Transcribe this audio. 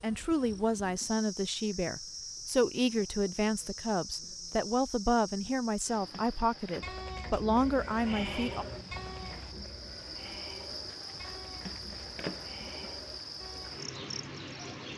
And truly was I son of the she-bear, so eager to advance the cubs, that wealth above and here myself I pocketed, but longer I my feet